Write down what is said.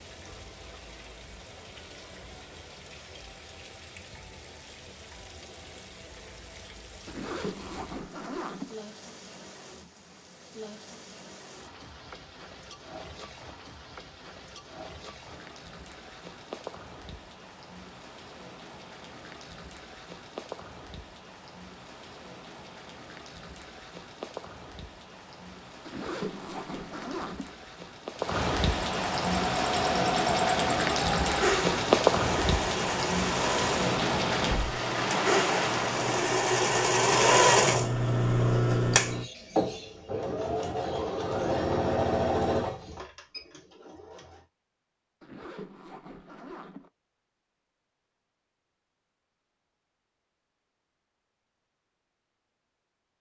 left,